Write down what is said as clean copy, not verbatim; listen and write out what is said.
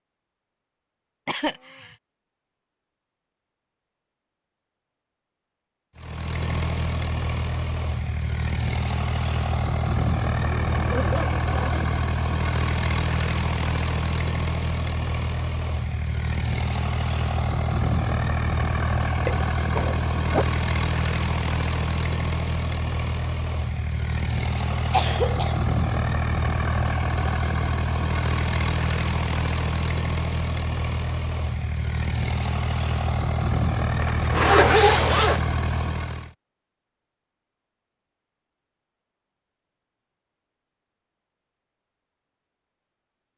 (no speech)